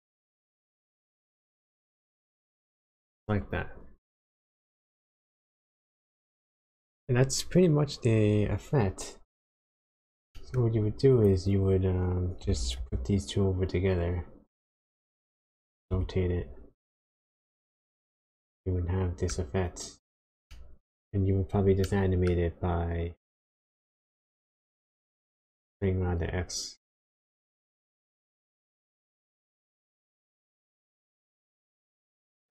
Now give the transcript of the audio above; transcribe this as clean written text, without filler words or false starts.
like that. And that's pretty much the effect. So what you would do is you would just put these two over together, rotate it. You would have this effect, and you would probably just animate it by playing around the X.